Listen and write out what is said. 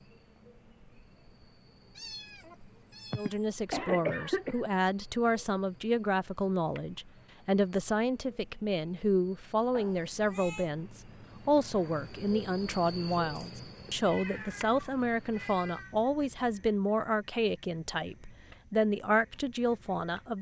Wilderness explorers who add to our sum of geographical knowledge, and of the scientific men who, following their several bents, also work in the untrodden wilds, show that the South American fauna always has been more archaic in type than the arctogeal fauna of